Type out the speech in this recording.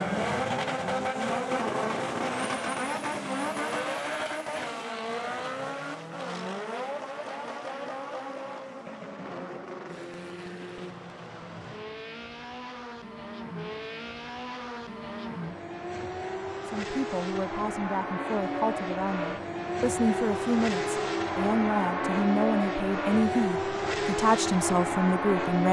Some people who were passing back and forth halted around me. Listening for a few minutes, a young lad, to whom no one had paid any heed, detached himself from the group and ran